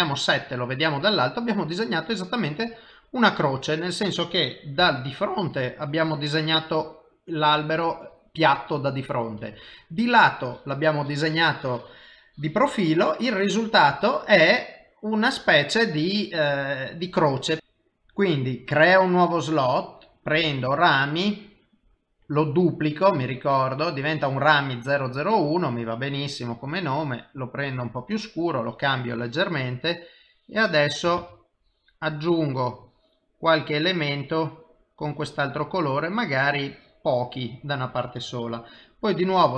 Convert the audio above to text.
7 lo vediamo dall'alto, abbiamo disegnato esattamente una croce, nel senso che da di fronte abbiamo disegnato l'albero piatto da di fronte, di lato l'abbiamo disegnato di profilo, il risultato è una specie di croce. Quindi creo un nuovo slot, prendo rami, lo duplico, mi ricordo, diventa un rami 001, mi va benissimo come nome, lo prendo un po' più scuro, lo cambio leggermente e adesso aggiungo qualche elemento con quest'altro colore, magari pochi da una parte sola. Poi di nuovo